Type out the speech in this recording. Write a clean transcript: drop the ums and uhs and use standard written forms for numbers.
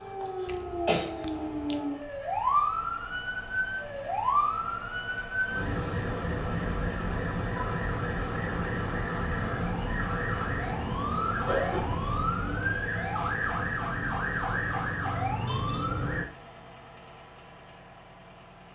(no speech)